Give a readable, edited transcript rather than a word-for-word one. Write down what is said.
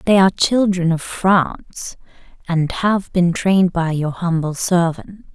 They are children of France, and have been trained by your humble servant.